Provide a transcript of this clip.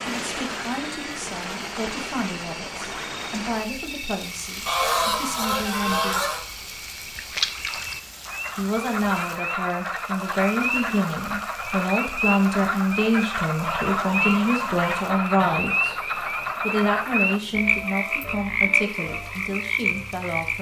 Let's speak kindly to the son or to find Roberts, and by a little diplomacy, this will be remedied. He was enamored of her from the very beginning, when old Plunder engaged him to accompany his daughter on rides, but his admiration did not become articulate until she fell off her